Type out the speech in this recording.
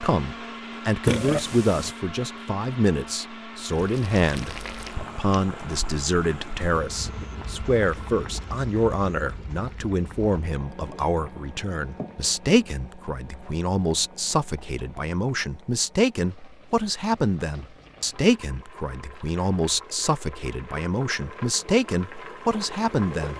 Come and converse with us for just 5 minutes, sword in hand, upon this deserted terrace. Swear first, on your honor, not to inform him of our return." "Mistaken?" cried the queen, almost suffocated by emotion. "Mistaken? What has happened then?" "Mistaken?" cried the queen, almost suffocated by emotion. "Mistaken? What has happened then?"